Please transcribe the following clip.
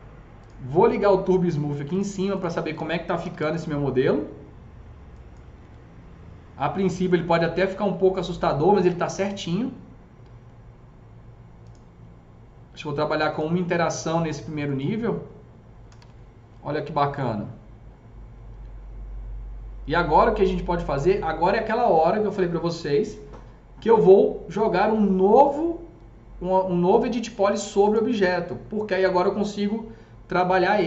Vou ligar o Turbo Smooth aqui em cima para saber como é que está ficando esse meu modelo. A princípio ele pode até ficar um pouco assustador, mas ele está certinho. Acho que vou trabalhar com uma interação nesse primeiro nível. Olha que bacana. E agora o que a gente pode fazer? Agora é aquela hora que eu falei para vocês que eu vou jogar um novo Edit Poly sobre o objeto, porque aí agora eu consigo trabalhar ele.